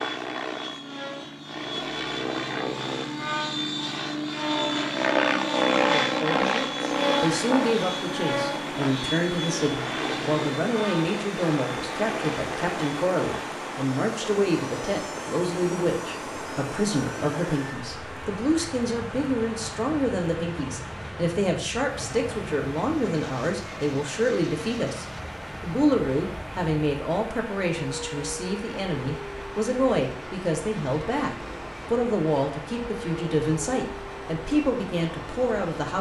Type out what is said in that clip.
They soon gave up the chase and returned to the city, while the runaway Major Domo was captured by Captain Coralie and marched away to the tent of Rosalie the Witch, a prisoner of the Pinkies. The Blueskins are bigger and stronger than the Pinkies, and if they have sharp sticks which are longer than ours, they will surely defeat us. The Boolooroo, having made all preparations to receive the enemy, was annoyed because they held back, foot of the wall to keep the fugitive in sight, and people began to pour out of the house